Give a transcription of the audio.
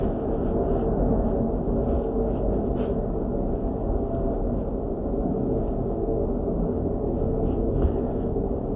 (no speech)